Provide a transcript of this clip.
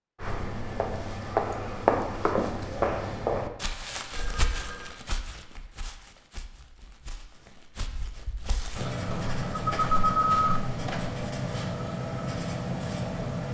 (no speech)